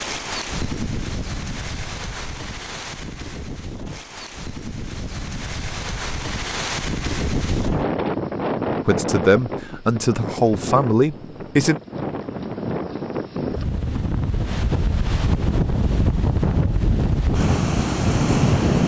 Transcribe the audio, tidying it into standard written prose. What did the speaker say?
To them and to the whole family isn't